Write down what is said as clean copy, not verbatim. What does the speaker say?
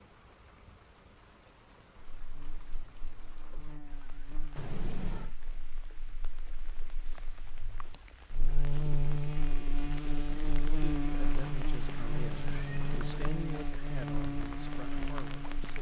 That definitely shows a Pontiac. He was standing with the hat on in his front parlor,